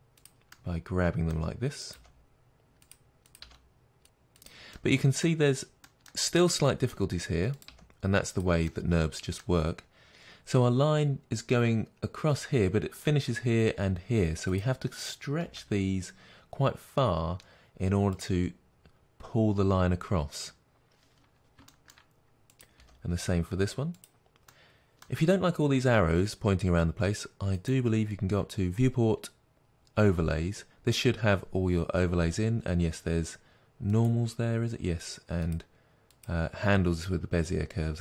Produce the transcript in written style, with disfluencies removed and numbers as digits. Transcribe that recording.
by grabbing them like this. But you can see there's still slight difficulties here, and that's the way that NURBS just work. So our line is going across here, but it finishes here and here. So we have to stretch these quite far in order to pull the line across. And the same for this one. If you don't like all these arrows pointing around the place, I do believe you can go up to Viewport Overlays. This should have all your overlays in, and yes, there's normals there, is it? Yes, and handles with the Bezier curves.